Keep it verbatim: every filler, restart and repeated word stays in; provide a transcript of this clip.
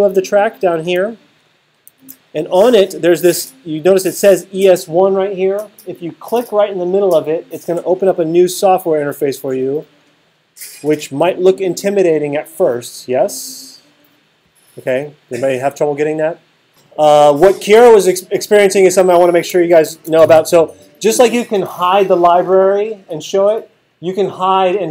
of the track down here. And on it, there's this, you notice it says E S one right here. If you click right in the middle of it, it's going to open up a new software interface for you, which might look intimidating at first. Yes? Okay, anybody have trouble getting that? Uh, what Kiara was ex experiencing is something I want to make sure you guys know about. So just like you can hide the library and show it, you can hide and